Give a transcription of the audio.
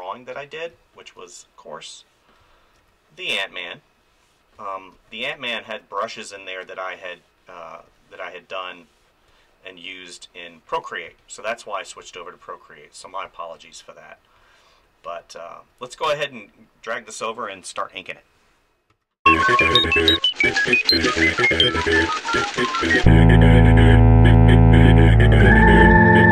drawing that I did, which was, of course, the Ant-Man. The Ant-Man had brushes in there that I had done and used in Procreate, so that's why I switched over to Procreate. So my apologies for that. But let's go ahead and drag this over and start inking it.